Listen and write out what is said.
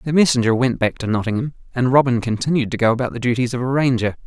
The messenger went back to Nottingham, and Robin continued to go about the duties of a ranger,